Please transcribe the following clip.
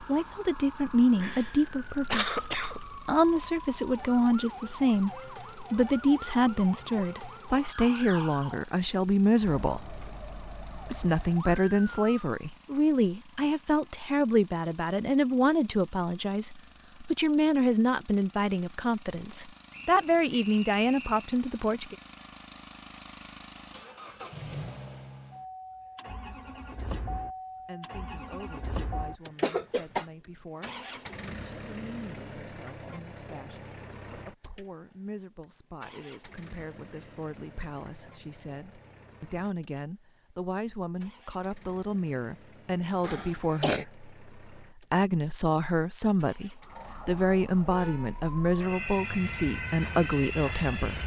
Life held a different meaning, a deeper purpose. On the surface it would go on just the same, but the deeps had been stirred. If I stay here longer, I shall be miserable. It's nothing better than slavery. Really, I have felt terribly bad about it and have wanted to apologize, but your manner has not been inviting of confidence. That very evening, Diana popped into the porch gate. And thinking over what the wise woman had said the night before, she demeaned herself in this fashion. "What a poor, miserable spot it is compared with this lordly palace," she said. Down again, the wise woman caught up the little mirror and held it before her. Agnes saw her somebody, the very embodiment of miserable conceit and ugly ill temper.